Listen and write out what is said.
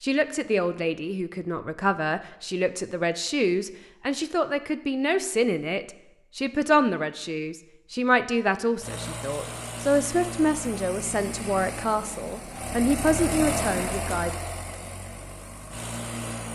She looked at the old lady who could not recover, she looked at the red shoes, and she thought there could be no sin in it. She had put on the red shoes. She might do that also, she thought. So a swift messenger was sent to Warwick Castle, and he presently returned with guide